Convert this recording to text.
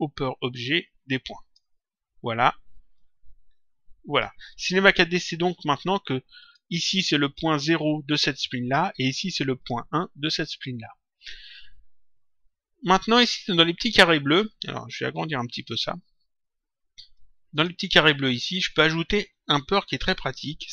hopper objet des points. Voilà. Voilà. Cinema 4D, c'est donc maintenant que ici c'est le point 0 de cette spline là, et ici c'est le point 1 de cette spline là. Maintenant ici dans les petits carrés bleus, alors je vais agrandir un petit peu ça. Dans les petits carrés bleus ici, je peux ajouter un peur qui est très pratique.